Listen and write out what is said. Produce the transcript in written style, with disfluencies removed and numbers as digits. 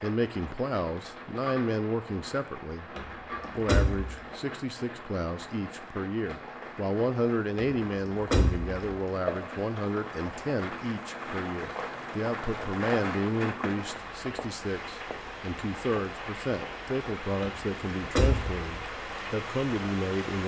and making plows, 9 men working separately will average 66 plows each per year, while 180 men working together will average 110 each per year. The output per man being increased 66 2/3%. Staple products that can be transported have come to be made in